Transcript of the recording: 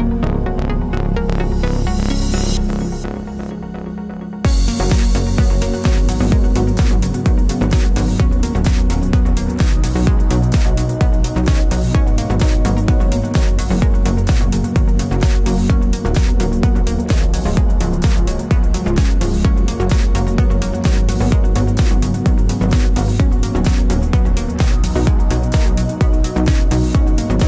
(no speech)